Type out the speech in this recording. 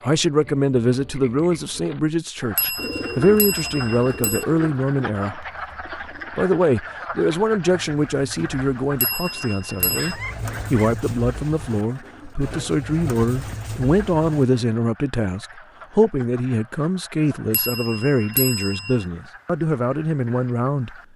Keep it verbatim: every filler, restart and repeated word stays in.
I should recommend a visit to the ruins of Saint Bridget's Church, a very interesting relic of the early Norman era. By the way, there is one objection which I see to your going to Croxley on Saturday. He wiped the blood from the floor, put the surgery in order, and went on with his interrupted task, hoping that he had come scatheless out of a very dangerous business. I ought to have outed him in one round.